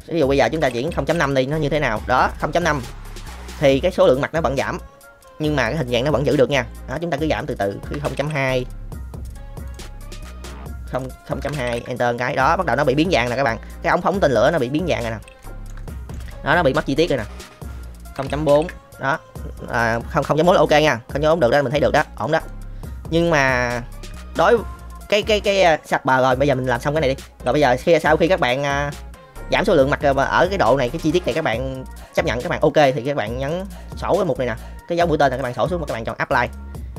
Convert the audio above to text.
Ví dụ bây giờ chúng ta chuyển 0.5 đi, nó như thế nào đó, 0.5 thì cái số lượng mặt nó vẫn giảm nhưng mà cái hình dạng nó vẫn giữ được nha. Đó, chúng ta cứ giảm từ từ, cứ 0.2 0.2 enter cái đó, bắt đầu nó bị biến dạng nè các bạn. Cái ống phóng tên lửa nó bị biến dạng rồi nè. Đó, nó bị mất chi tiết rồi nè. 0.4 đó, 0.4 là ok nha, 0.4 được đó, mình thấy được đó, ổn đó. Nhưng mà đối cái sạch bờ rồi, bây giờ mình làm xong cái này đi. Rồi bây giờ sau khi các bạn giảm số lượng mặt ở cái độ này, cái chi tiết này các bạn chấp nhận, các bạn ok thì các bạn nhấn sổ cái mục này nè, cái dấu mũi tên là các bạn sổ xuống và các bạn chọn apply.